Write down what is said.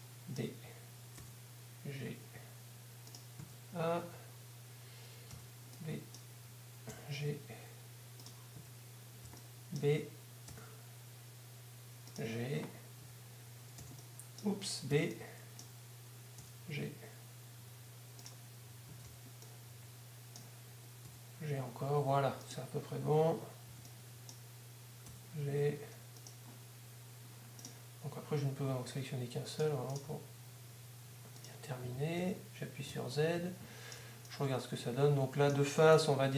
DGA, G encore, voilà, c'est à peu près bon. G. Donc après je ne peux en sélectionner qu'un seul, vraiment pour bien terminer. J'appuie sur Z, je regarde ce que ça donne. Donc là de face on va dire